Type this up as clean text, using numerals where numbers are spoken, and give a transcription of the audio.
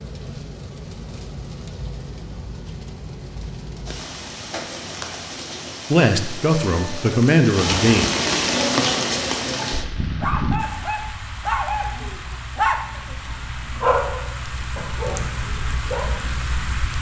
Blast Guthrum, the commander of the game.